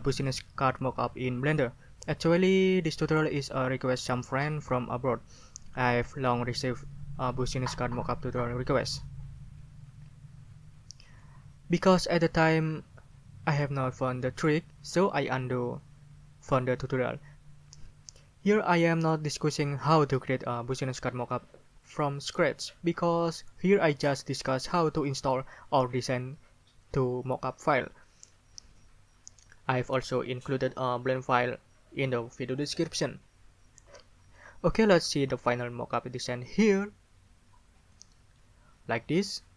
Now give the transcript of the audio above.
business card mockup in Blender. Actually, this tutorial is a request some friend from abroad. I've long received a business card mockup tutorial request because at the time I have not found the trick, so I found the tutorial. Here I am not discussing how to create a business card mockup from scratch, because here I just discuss how to install or design to mockup file. I've also included a blend file in the video description. Okay, let's see the final mockup design here, like this.